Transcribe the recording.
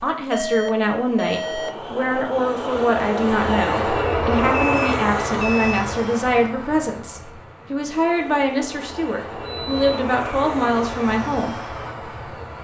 Aunt Hester went out one night, where or for what I do not know, and happened to be absent when my master desired her presence. He was hired by a Mr. Stewart, who lived about 12 miles from my home.